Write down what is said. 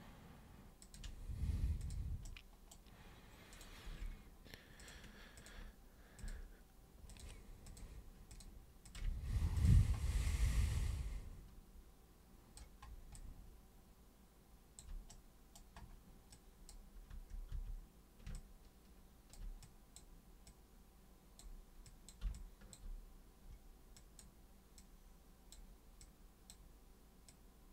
(no speech)